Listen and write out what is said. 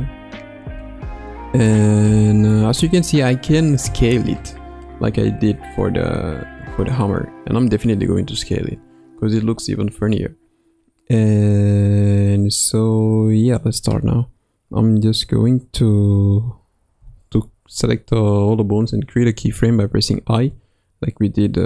And as you can see, I can scale it like I did for the hammer, and I'm definitely going to scale it because it looks even funnier. And so yeah, let's start now. I'm just going to select all the bones and create a keyframe by pressing I, like we did